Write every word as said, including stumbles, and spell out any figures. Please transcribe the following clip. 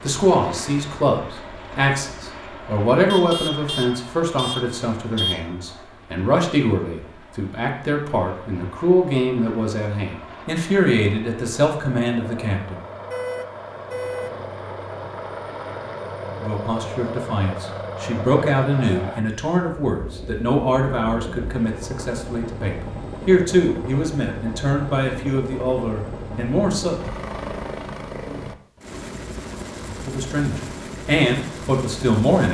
The squaws seized clubs, axes, or whatever weapon of offense first offered itself to their hands, and rushed eagerly to act their part in the cruel game that was at hand, infuriated at the self-command of the captain. With a posture of defiance, she broke out anew in a torrent of words that no art of ours could commit successfully to paper. Here, too, he was met and turned by a few of the older and more subtle of the stranger. And, what was still more